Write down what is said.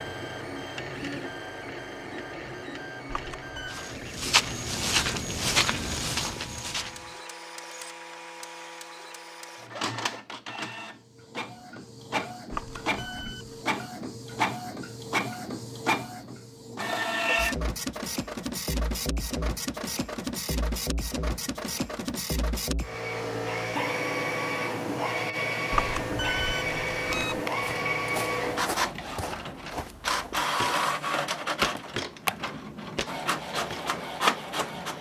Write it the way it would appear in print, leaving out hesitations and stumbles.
(no speech)